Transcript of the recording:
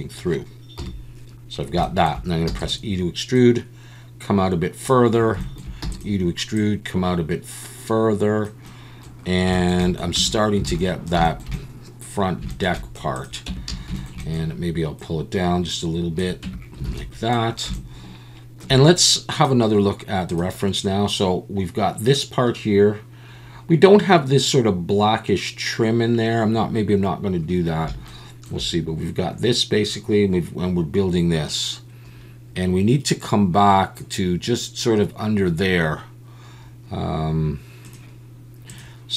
through. So I've got that, and then I'm going to press E to extrude, come out a bit further, E to extrude, come out a bit further, and I'm starting to get that front deck part. And maybe I'll pull it down just a little bit like that. And let's have another look at the reference now. So we've got this part here. We don't have this sort of blackish trim in there. Maybe I'm not going to do that. We'll see, but we've got this basically, and we're building this. And we need to come back to just sort of under there.